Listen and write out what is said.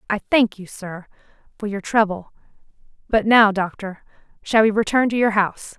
I thank you, sir, for your trouble. But now, doctor, shall we return to your house?